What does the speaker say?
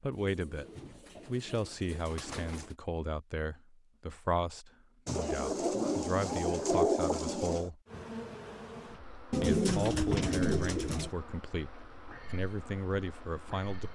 But wait a bit. We shall see how he stands the cold out there. The frost, no doubt, will drive the old fox out of his hole. And all preliminary arrangements were complete, and everything ready for a final departure.